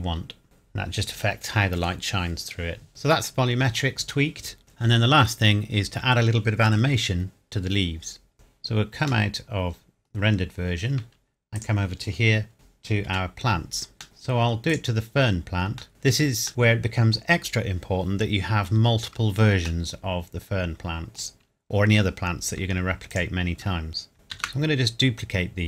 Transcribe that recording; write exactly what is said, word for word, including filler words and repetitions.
want. That just affects how the light shines through it. So that's volumetrics tweaked. And then the last thing is to add a little bit of animation to the leaves. So we'll come out of the rendered version and come over to here to our plants. So I'll do it to the fern plant. This is where it becomes extra important that you have multiple versions of the fern plants or any other plants that you're going to replicate many times. So I'm going to just duplicate these.